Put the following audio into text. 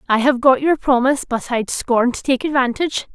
I have got your promise, but I'd scorn to take advantage.